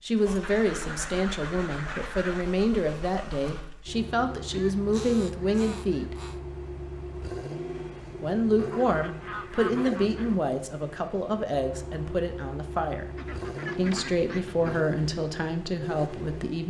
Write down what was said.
She was a very substantial woman, but for the remainder of that day, she felt that she was moving with winged feet. When lukewarm, put in the beaten whites of a couple of eggs and put it on the fire. Looking straight before her until time to help with the evening